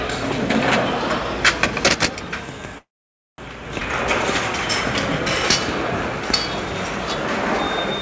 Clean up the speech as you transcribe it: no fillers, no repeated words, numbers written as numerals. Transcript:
(no speech)